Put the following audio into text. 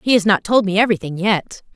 He has not told me everything yet.